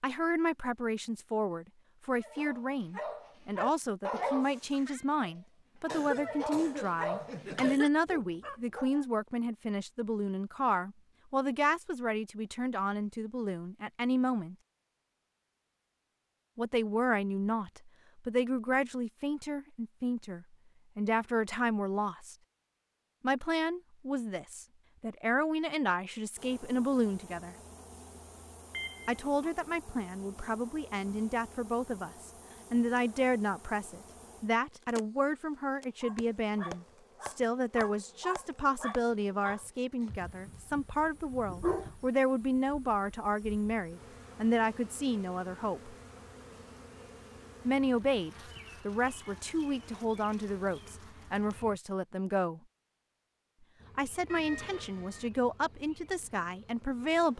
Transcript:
I hurried my preparations forward, for I feared rain, and also that the king might change his mind. But the weather continued dry, and in another week the queen's workmen had finished the balloon and car, while the gas was ready to be turned on into the balloon at any moment. What they were I knew not, but they grew gradually fainter and fainter, and after a time were lost. My plan was this, that Arowhena and I should escape in a balloon together. I told her that my plan would probably end in death for both of us, and that I dared not press it, that at a word from her it should be abandoned. Still, that there was just a possibility of our escaping together to some part of the world where there would be no bar to our getting married, and that I could see no other hope. Many obeyed. The rest were too weak to hold on to the ropes, and were forced to let them go. I said my intention was to go up into the sky and prevail upon